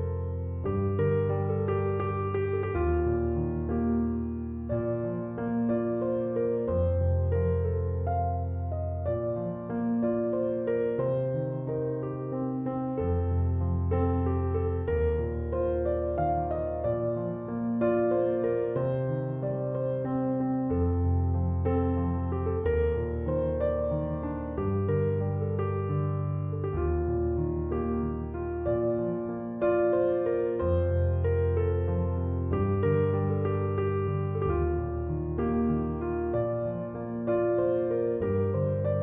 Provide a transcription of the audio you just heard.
(no speech)